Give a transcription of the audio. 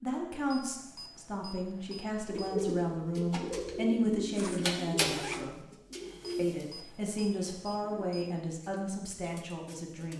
That counts. Stopping, she cast a glance around the room, ending with a shake of her head and a shrug. Faded, it seemed as far away and as unsubstantial as a dream.